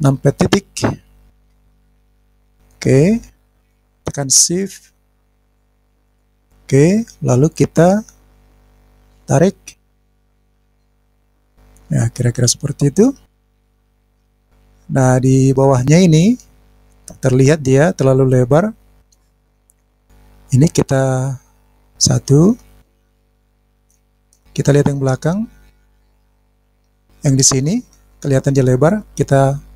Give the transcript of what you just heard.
6 titik. Oke, tekan shift. Oke, lalu kita tarik. Ya, kira-kira seperti itu. Nah, di bawahnya ini terlihat dia terlalu lebar. Ini kita 1. Kita lihat yang belakang. Yang di sini kelihatan dia lebar. Kita